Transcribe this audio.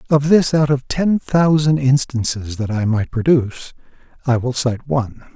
Of this, out of 10,000 instances that I might produce, I will cite one.